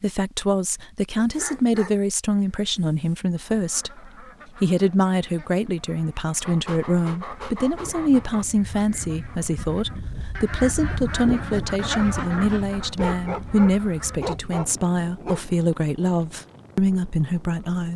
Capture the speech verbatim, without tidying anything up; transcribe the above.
The fact was, the Countess had made a very strong impression on him from the first. He had admired her greatly during the past winter at Rome, but then it was only a passing fancy, as he thought, the pleasant platonic flirtations of a middle-aged man who never expected to inspire or feel a great love, growing up in her bright eyes.